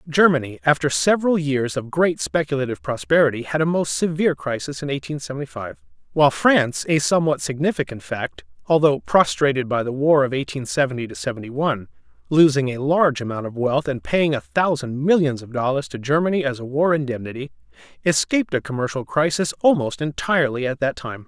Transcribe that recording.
Germany, after several years of great speculative prosperity, had a most severe crisis in 1875, while France, a somewhat significant fact, although prostrated by the War of 1870-71, losing a large amount of wealth and paying 1,000 millions of dollars to Germany as a war indemnity, escaped a commercial crisis almost entirely at that time.